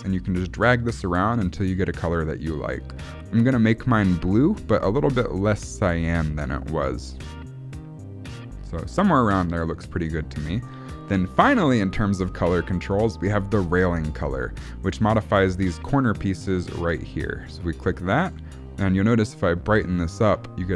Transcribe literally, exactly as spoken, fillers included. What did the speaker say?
and you can just drag this around until you get a color that you like. I'm gonna make mine blue, but a little bit less cyan than it was. So somewhere around there looks pretty good to me. Then finally, in terms of color controls, we have the railing color, which modifies these corner pieces right here. So we click that, and you'll notice if I brighten this up, you get